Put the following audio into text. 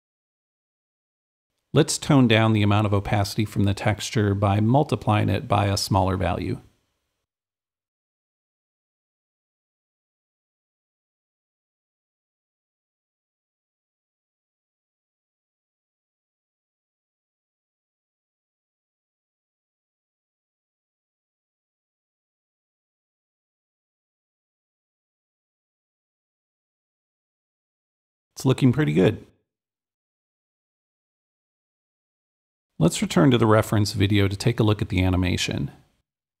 Let's tone down the amount of opacity from the texture by multiplying it by a smaller value. It's looking pretty good. Let's return to the reference video to take a look at the animation.